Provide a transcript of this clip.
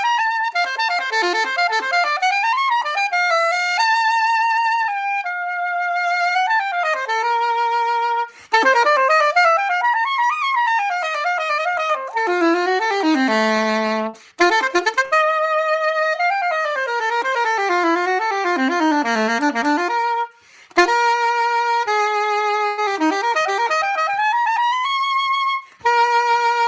(no speech)